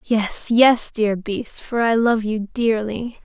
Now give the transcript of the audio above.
Yes, yes, dear beast, for I love you dearly.